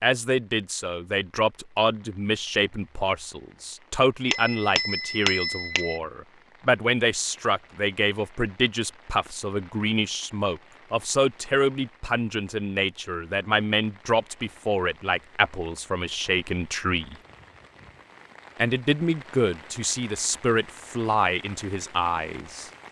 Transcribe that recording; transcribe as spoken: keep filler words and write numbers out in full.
As they did so, they dropped odd, misshapen parcels, totally unlike materials of war. But when they struck, they gave off prodigious puffs of a greenish smoke, of so terribly pungent in nature that my men dropped before it like apples from a shaken tree. And it did me good to see the spirit fly into his eyes.